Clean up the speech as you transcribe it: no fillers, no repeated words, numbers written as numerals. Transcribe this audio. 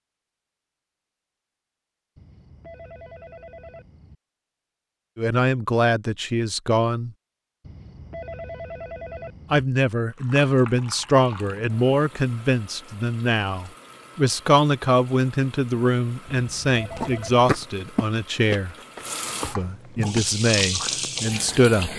And I am glad that she is gone. I've never been stronger and more convinced than now. Raskolnikov went into the room and sank exhausted on a chair in dismay and stood up.